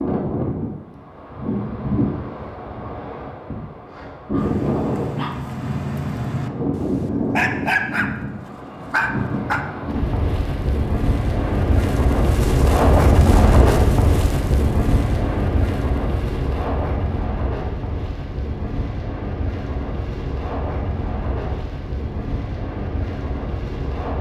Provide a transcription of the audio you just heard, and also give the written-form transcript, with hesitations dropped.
(no speech)